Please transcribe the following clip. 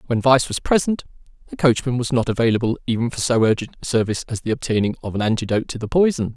When Vice was present, the coachman was not available even for so urgent a service as the obtaining of an antidote to the poison.